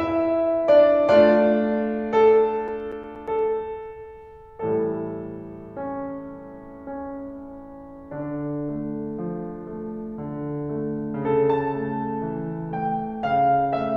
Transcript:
(no speech)